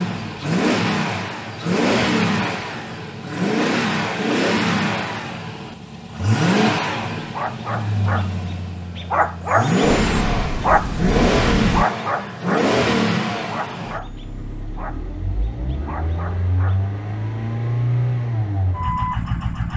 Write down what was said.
(no speech)